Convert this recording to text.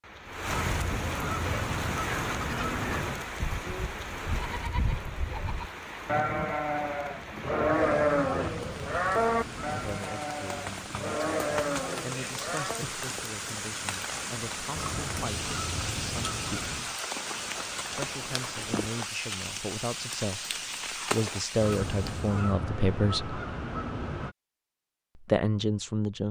Special attempts have been made to signal, but without success, was the stereotype formula of the papers. The engines from the jungle.